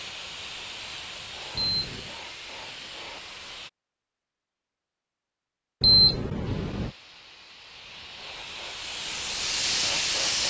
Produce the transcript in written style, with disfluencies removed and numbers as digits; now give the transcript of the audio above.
(no speech)